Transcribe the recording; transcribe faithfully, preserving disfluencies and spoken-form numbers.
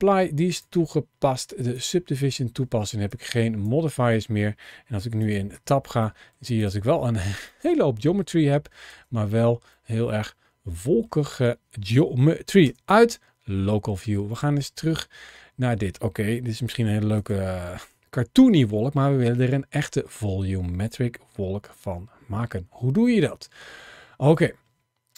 apply, die is toegepast. De subdivision toepassing heb ik geen modifiers meer. En als ik nu in tab ga, zie je dat ik wel een hele hoop geometry heb, maar wel heel erg wolkige geometry uit local view. We gaan eens terug naar dit. Oké, okay, dit is misschien een hele leuke uh, cartoony wolk, maar we willen er een echte volumetric wolk van maken. Hoe doe je dat? Oké, okay.